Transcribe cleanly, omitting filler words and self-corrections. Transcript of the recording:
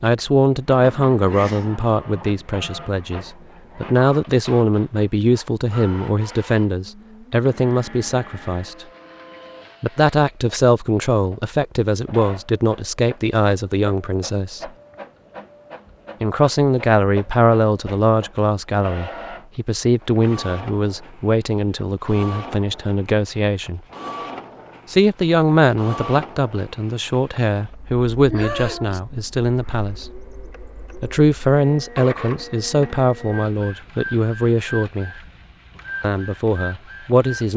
I had sworn to die of hunger rather than part with these precious pledges, but now that this ornament may be useful to him or his defenders, everything must be sacrificed. But that act of self-control, effective as it was, did not escape the eyes of the young princess. In crossing the gallery parallel to the large glass gallery, he perceived De Winter, who was waiting until the queen had finished her negotiation. "See if the young man with the black doublet and the short hair, who was with me just now, is still in the palace. A true friend's eloquence is so powerful, my lord, that you have reassured me." And before her, "What is his